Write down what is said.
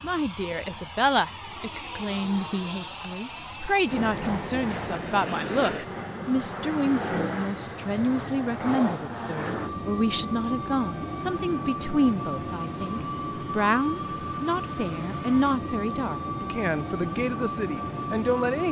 "My dear Isabella," exclaimed he hastily, "pray do not concern yourself about my looks." "Mr. Wingfold most strenuously recommended it, sir, or we should not have gone. Something between both, I think. Brown, not fair, and not very dark." "The can for the gate of the city, and don't let anything